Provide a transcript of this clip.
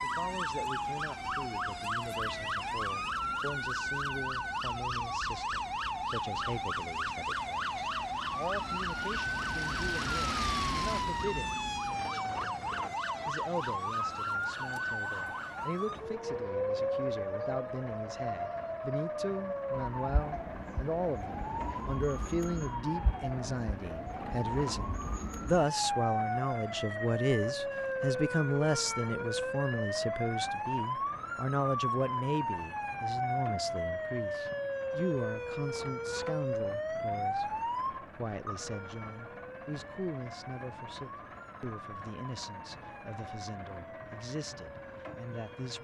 The knowledge that we cannot prove that the universe as a whole forms a single, harmonious system, such as Hegel believes that it forms. All communication between you and me is not forbidden. His elbow rested on a small table, and he looked fixedly at his accuser without bending his head. Benito, Manuel, and all of them, under a feeling of deep anxiety, had risen. Thus, while our knowledge of what is has become less than it was formerly supposed to be, our knowledge of what may be is enormously increased. You are a consummate scoundrel, Horace, quietly said John, whose coolness never forsook proof of the innocence of the fazender existed, and that these